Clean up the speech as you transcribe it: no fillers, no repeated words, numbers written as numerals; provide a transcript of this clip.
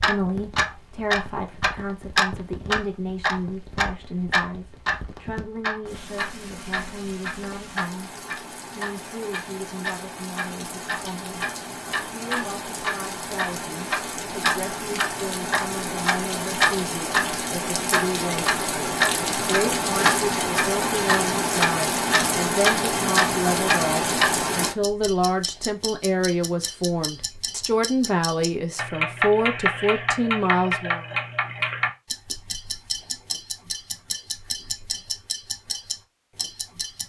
Emily, terrified for the consequence of the indignation that flashed in his eyes, tremblingly asserting that Anthony was not at home, and entreated he would endeavor to moderate his offenders. Fear multiplied thousands, his refuge during some of the memorable seasons that the city was. Great quantities were built around the side, and then the top leveled off until the large temple area was formed. Jordan Valley is from 4 to 14 miles wide.